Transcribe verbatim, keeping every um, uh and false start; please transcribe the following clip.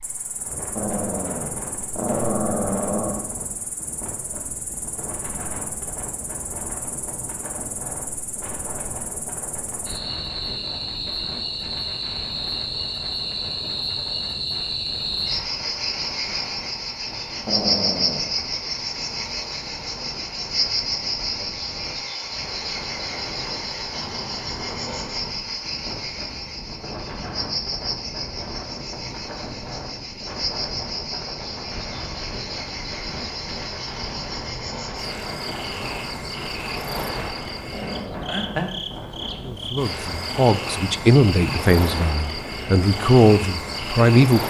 Floods and fogs which inundate the famous valley and record primeval